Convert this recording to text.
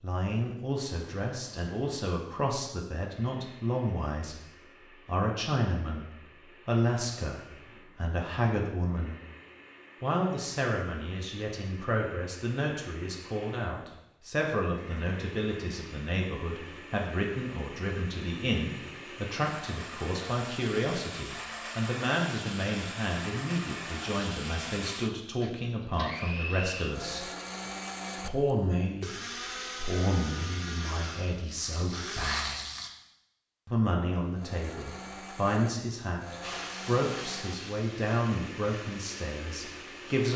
Lying also dressed, and also across the bed, not longwise, are a Chinaman, a Lascar, and a haggard woman. While the ceremony is yet in progress, the notary is called out. Several of the notabilities of the neighbourhood have ridden or driven to the inn, attracted of course by curiosity, and the man with the maimed hand immediately joined them as they stood talking apart from the rest of us. Poor me, my head is so bad. For money on the table, finds his hat, gropes his way down the broken stairs, gives